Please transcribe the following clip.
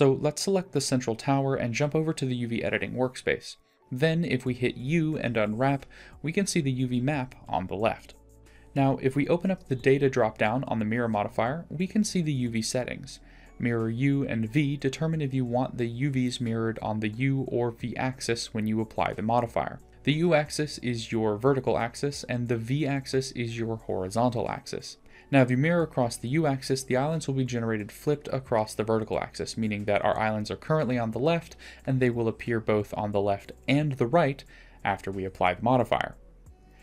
So let's select the central tower and jump over to the UV editing workspace. Then if we hit U and unwrap, we can see the UV map on the left. Now if we open up the data dropdown on the mirror modifier, we can see the UV settings. Mirror U and V determine if you want the UVs mirrored on the U or V axis when you apply the modifier. The U axis is your vertical axis and the V axis is your horizontal axis. Now if you mirror across the U axis, the islands will be generated flipped across the vertical axis, meaning that our islands are currently on the left and they will appear both on the left and the right after we apply the modifier.